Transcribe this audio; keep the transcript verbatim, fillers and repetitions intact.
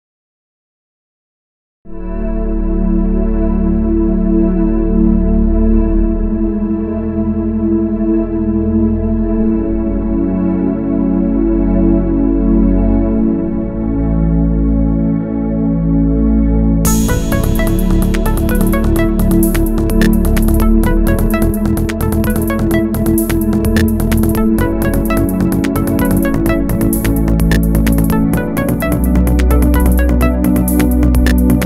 (no speech)